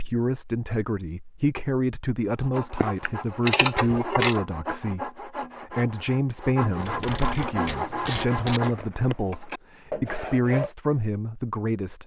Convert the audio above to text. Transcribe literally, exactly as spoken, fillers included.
purest integrity, he carried to the utmost height his aversion to heterodoxy. And James Bainham, in particular, a gentleman of the Temple, experienced from him the greatest